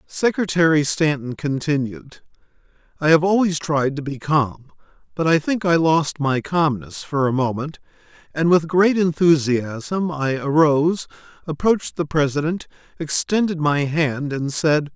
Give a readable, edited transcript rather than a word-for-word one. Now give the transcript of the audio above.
Secretary Stanton continued, "I have always tried to be calm, but I think I lost my calmness for a moment, and with great enthusiasm I arose, approached the President, extended my hand, and said,